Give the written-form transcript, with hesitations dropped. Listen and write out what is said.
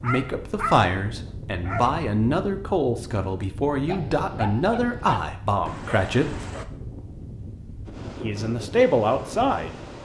Make up the fires and buy another coal scuttle before you dot another I, Bob Cratchit. He's in the stable outside.